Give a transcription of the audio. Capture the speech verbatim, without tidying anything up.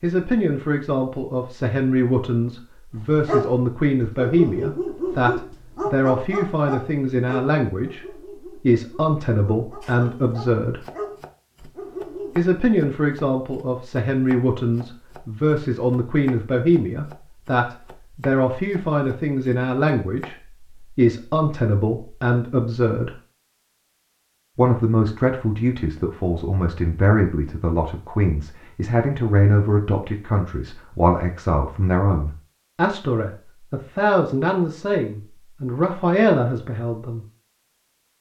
His opinion, for example, of Sir Henry Wotton's verses on the Queen of Bohemia, that there are few finer things in our language, is untenable and absurd. His opinion, for example, of Sir Henry Wotton's verses on the Queen of Bohemia, that there are few finer things in our language, is untenable and absurd. One of the most dreadful duties that falls almost invariably to the lot of queens is having to reign over adopted countries while exiled from their own. Astoreth, a thousand and the same, and Raffaella has beheld them.